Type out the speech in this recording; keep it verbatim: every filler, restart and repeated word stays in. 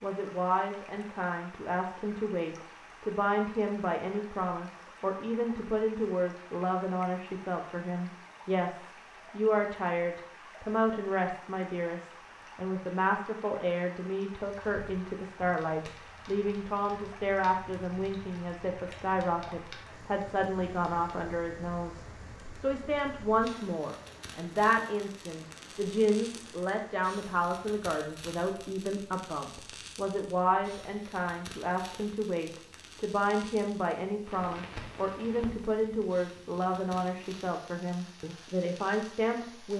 Was it wise and kind to ask him to wait, to bind him by any promise, or even to put into words the love and honor she felt for him? Yes, you are tired. Come out and rest, my dearest. And with a masterful air, Demi took her into the starlight, leaving Tom to stare after them, winking as if a skyrocket had suddenly gone off under his nose. So he stamped once more, and that instant the gins let down the palace in the gardens without even a bump. Was it wise and kind to ask him to wait, to bind him by any promise, or even to put into words the love and honor she felt for him? That if I stamped with